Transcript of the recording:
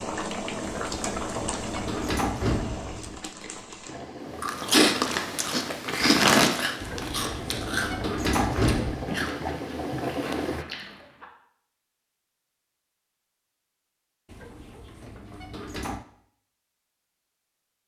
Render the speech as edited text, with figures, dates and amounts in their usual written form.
(no speech)